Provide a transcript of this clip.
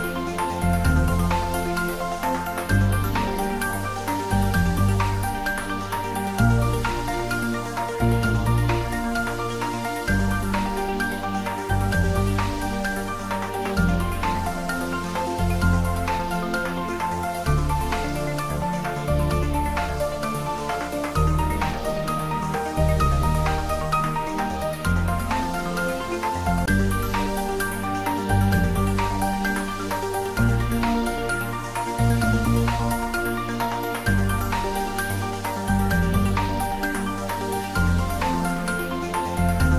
(no speech)